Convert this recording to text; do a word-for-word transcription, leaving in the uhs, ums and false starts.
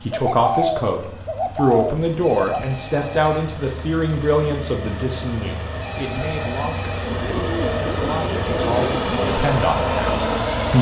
He took off his coat, threw open the door, and stepped out into the searing brilliance of the distant moon. It made logic sense. Logic was all he could depend on now.